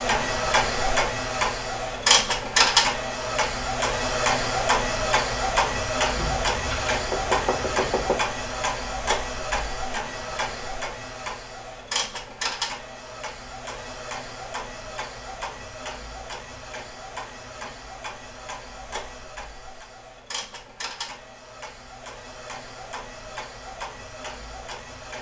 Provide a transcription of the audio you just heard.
(no speech)